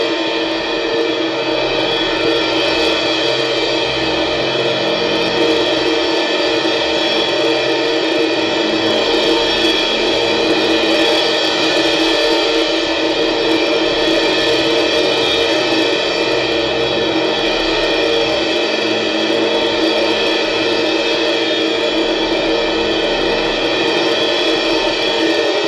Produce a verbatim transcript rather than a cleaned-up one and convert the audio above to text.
(no speech)